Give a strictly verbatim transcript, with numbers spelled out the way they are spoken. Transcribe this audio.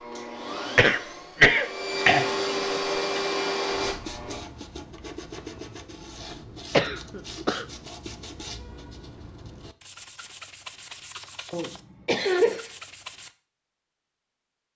(no speech)